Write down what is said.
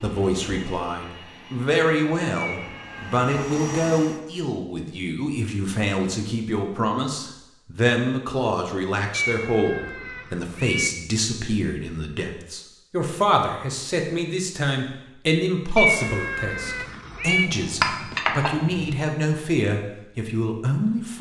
The voice replied, "Very well, but it will go ill with you if you fail to keep your promise." Then the claws relaxed their hold, and the face disappeared in the depths. "Your father has set me this time an impossible task." "Ages, but you need have no fear if you will only